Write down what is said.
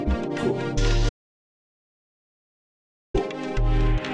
(no speech)